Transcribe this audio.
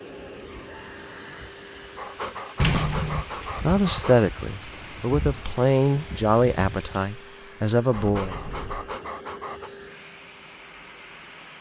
Not aesthetically, but with a plain, jolly appetite, as of a boy.